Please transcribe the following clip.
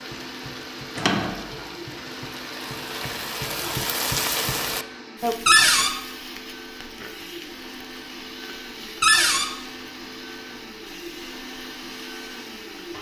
Nope.